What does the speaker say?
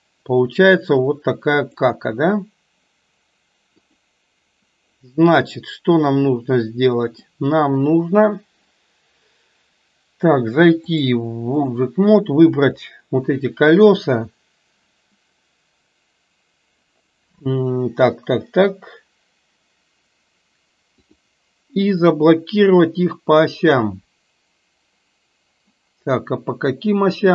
Получается вот такая кака, да? Значит, что нам нужно сделать? Нам нужно зайти в Object Mode, выбрать вот эти колеса. И заблокировать их по осям. Так, а по каким осям?